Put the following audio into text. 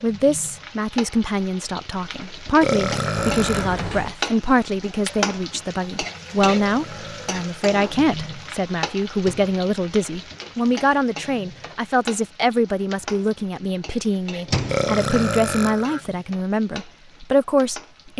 With this, Matthew's companion stopped talking, partly because she was out of breath, and partly because they had reached the buggy. "Well now, I'm afraid I can't," said Matthew, who was getting a little dizzy. "When we got on the train, I felt as if everybody must be looking at me and pitying me. I had a pretty dress in my life that I can remember. But of course,